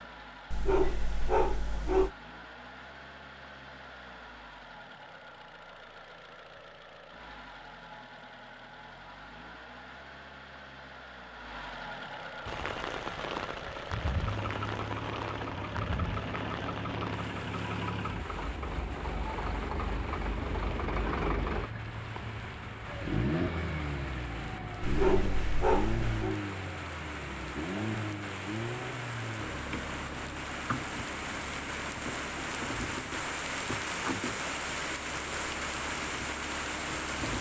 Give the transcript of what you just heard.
(no speech)